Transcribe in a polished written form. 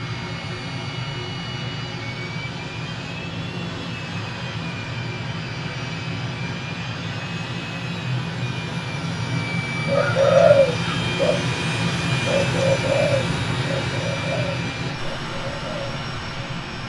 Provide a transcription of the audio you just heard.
(no speech)